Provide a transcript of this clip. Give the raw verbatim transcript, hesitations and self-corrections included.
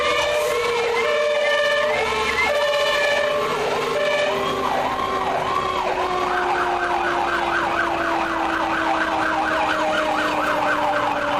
(no speech)